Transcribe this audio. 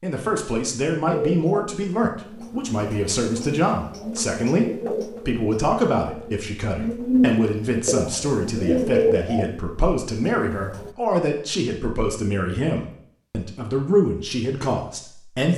In the first place, there might be more to be learned, which might be of service to John. Secondly, people would talk about it if she cut him, and would invent some story to the effect that he had proposed to marry her, or that she had proposed to marry him, and of the ruin she had caused. And